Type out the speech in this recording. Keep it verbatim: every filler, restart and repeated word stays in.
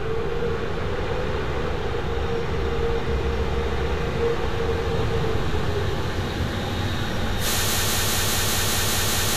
(no speech)